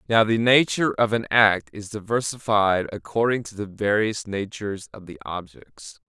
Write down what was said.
Now, the nature of an act is diversified according to the various natures of the objects.